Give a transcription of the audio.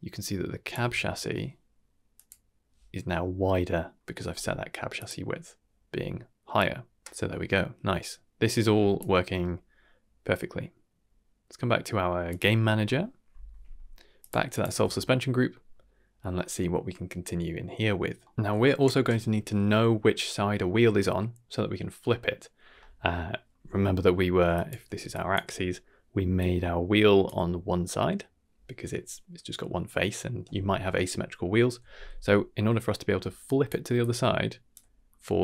you can see that the cab chassis is now wider because I've set that cab chassis width being higher. So there we go, nice. This is all working perfectly. Let's come back to our game manager, back to that Solve Suspension group, and let's see what we can continue in here with. Now we're also going to need to know which side a wheel is on so that we can flip it. Remember that we were, if this is our axes, we made our wheel on one side because it's just got one face, and you might have asymmetrical wheels. So in order for us to be able to flip it to the other side, for